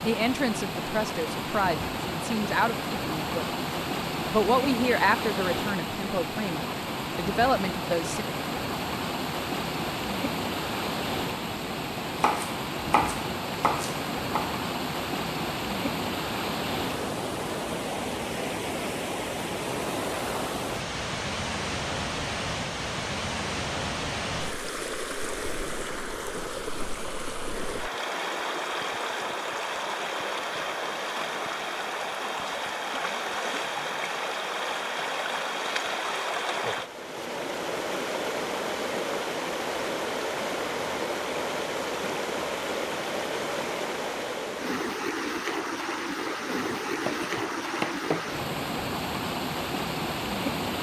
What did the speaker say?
The entrance of the Presto surprises and seems out of keeping with what, but what we hear after the return of Tempo Primo, the development of those